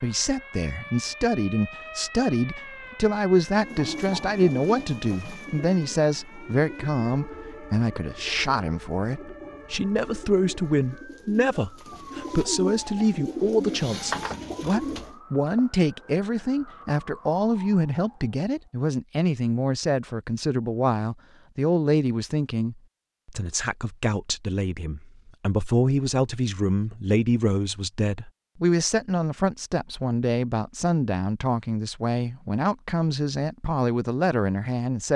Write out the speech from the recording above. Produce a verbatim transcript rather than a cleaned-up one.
He sat there and studied and studied till I was that distressed I didn't know what to do. And then he says, very calm, and I could have shot him for it, "She never throws to win, never, but so as to leave you all the chances." What? One take everything after all of you had helped to get it? There wasn't anything more said for a considerable while. The old lady was thinking. An attack of gout delayed him, and before he was out of his room, Lady Rose was dead. We was settin' on the front steps one day about sundown talking this way, when out comes his Aunt Polly with a letter in her hand and said,